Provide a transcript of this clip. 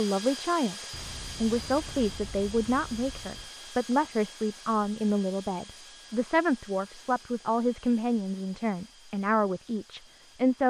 a lovely child, and were so pleased that they would not wake her, but let her sleep on in the little bed. The 7th dwarf slept with all his companions in turn, an hour with each, and so